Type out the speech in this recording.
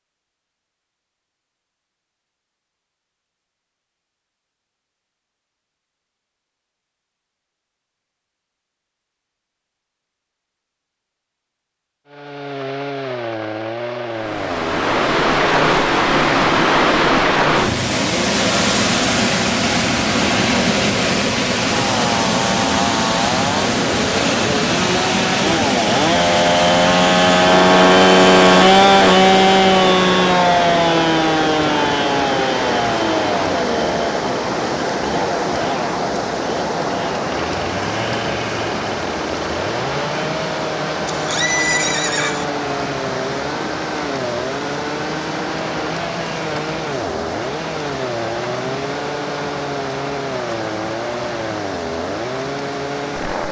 (no speech)